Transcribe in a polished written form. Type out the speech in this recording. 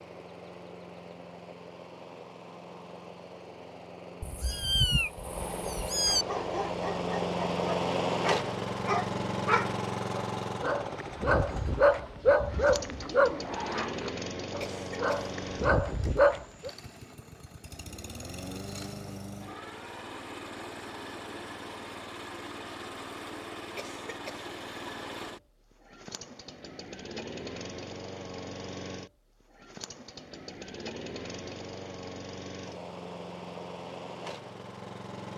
(no speech)